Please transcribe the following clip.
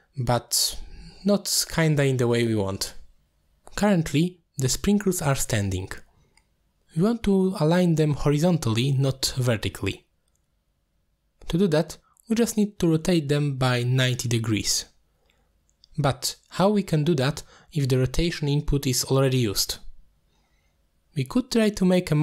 but not kinda in the way we want. Currently, the spring roots are standing. We want to align them horizontally, not vertically. To do that, we just need to rotate them by 90 degrees. But how we can do that if the rotation input is already used? We could try to make a